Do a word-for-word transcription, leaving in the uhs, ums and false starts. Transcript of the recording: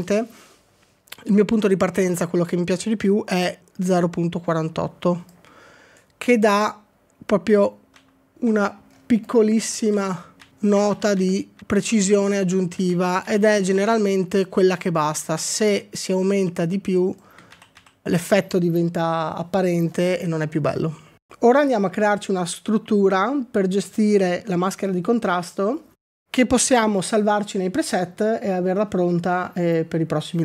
il mio punto di partenza, quello che mi piace di più, è zero virgola quarantotto, che dà proprio una piccolissima nota di precisione aggiuntiva ed è generalmente quella che basta. Se si aumenta di più l'effetto diventa apparente e non è più bello. Ora andiamo a crearci una struttura per gestire la maschera di contrasto che possiamo salvarci nei preset e averla pronta eh, per i prossimi